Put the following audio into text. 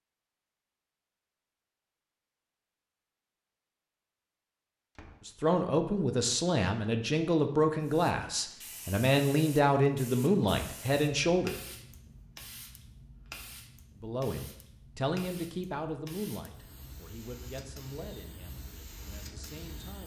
It was thrown open with a slam and a jingle of broken glass, and a man leaned out into the moonlight, head and shoulder. Below him, telling him to keep out of the moonlight, or he would get some lead in him, and at the same time